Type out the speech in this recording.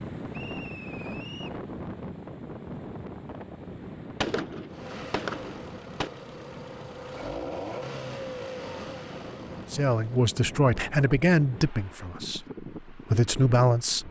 Sailing was destroyed, and it began dipping from us. With its new balance,